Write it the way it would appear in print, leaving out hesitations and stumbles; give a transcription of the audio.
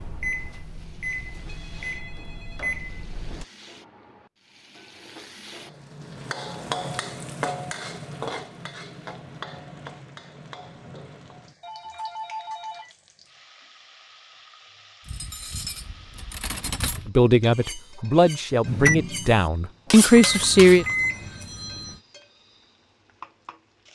Building of it, blood shall bring it down. Increase of serious